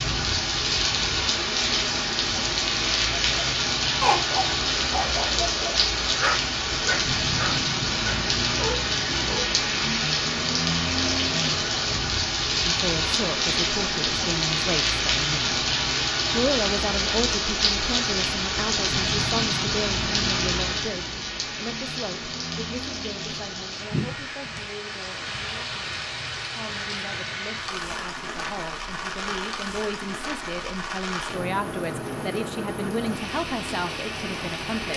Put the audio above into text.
Short was reported as being on his way to Scotland. Marilla was at an orchard picking a cantaloupe and apples when she saw Mr. Barry coming over the long bridge, and up the slope, with Mrs. Gray beside him, and I hope he felt the way to Paul had endeavored to lift Julia out of the hall, and she believed, and always insisted in telling the story afterwards, that if she had been willing to help herself, it could have been accomplished.